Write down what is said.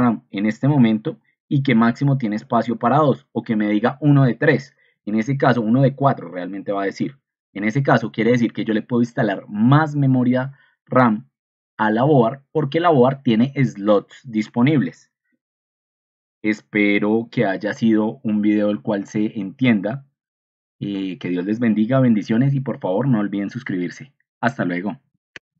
RAM en este momento y que máximo tiene espacio para 2, o que me diga 1 de 3, en ese caso 1 de 4 realmente va a decir. En ese caso quiere decir que yo le puedo instalar más memoria RAM a la board porque la board tiene slots disponibles. Espero que haya sido un video el cual se entienda. Que Dios les bendiga, bendiciones y por favor no olviden suscribirse. Hasta luego.